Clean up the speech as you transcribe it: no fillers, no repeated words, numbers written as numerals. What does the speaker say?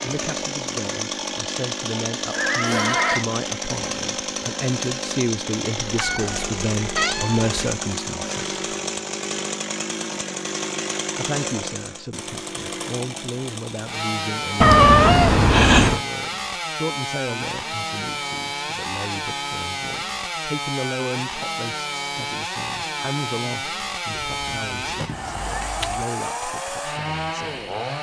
Look after the gone, I sent for the men up to my apartment and entered seriously into discourse with them on their circumstances. "I thank you, sir," said the captain, mournfully and without losing any time. "Shorten sail there," continued he, with a low but firm voice, taking the lower and topmost steady fast, hands aloft, and topgallant steady sail, and roll up the topgallant sail.